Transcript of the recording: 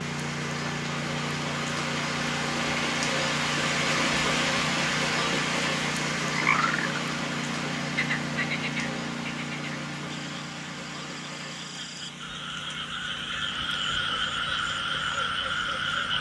(no speech)